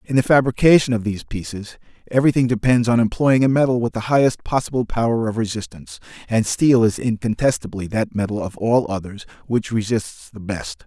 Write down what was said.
In the fabrication of these pieces, everything depends on employing a metal with the highest possible power of resistance, and steel is incontestably that metal of all others which resists the best.